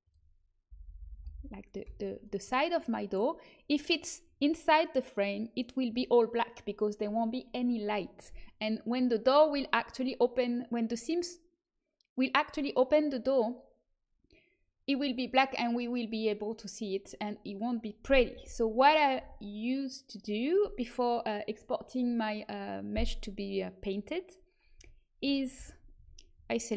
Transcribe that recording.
like the side of my door. If it's inside the frame, it will be all black because there won't be any light. And when the door will actually open, when the Sims will actually open the door, it will be black and we will be able to see it and it won't be pretty. So what I used to do before exporting my mesh to be painted is I select